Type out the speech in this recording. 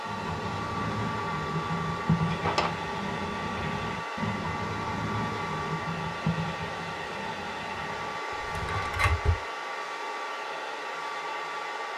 (no speech)